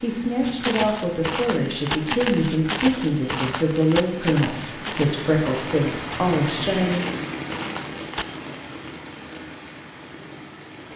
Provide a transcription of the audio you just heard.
He snatched it off with a flourish as he came within speaking distance of the little colonel, his freckled face all shiny.